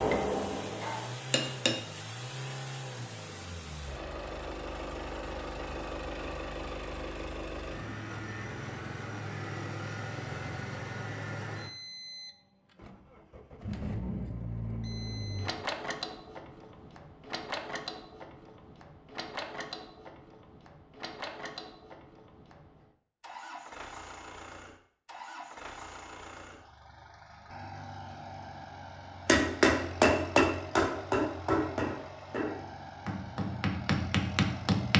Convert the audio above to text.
(no speech)